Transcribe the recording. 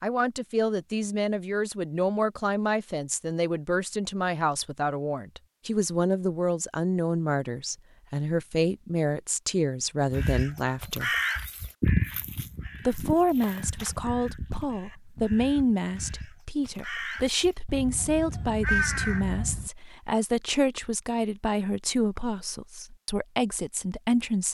I want to feel that these men of yours would no more climb my fence than they would burst into my house without a warrant." She was one of the world's unknown martyrs, and her fate merits tears rather than laughter. The foremast was called Paul, the mainmast Peter, the ship being sailed by these two masts, as the church was guided by her two apostles. Were exits and entrances